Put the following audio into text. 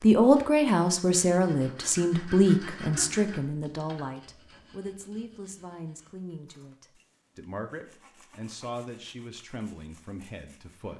The old gray house where Sarah lived seemed bleak and stricken in the dull light, with its leafless vines clinging to it. Margaret, and saw that she was trembling from head to foot.